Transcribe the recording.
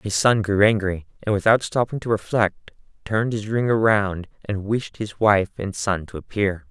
His son grew angry, and without stopping to reflect, turned his ring around and wished his wife and son to appear.